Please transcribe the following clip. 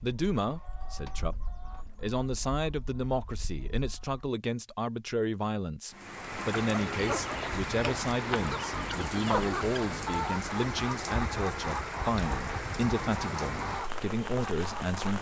The Duma, said Trupp, is on the side of the democracy in its struggle against arbitrary violence. But in any case, whichever side wins, the Duma will always be against lynchings and torture, fire, indefatigable, giving orders, answering